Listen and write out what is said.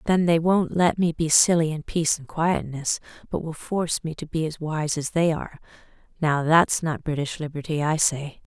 Then they won't let me be silly in peace and quietness, but will force me to be as wise as they are. Now that's not British liberty, I say.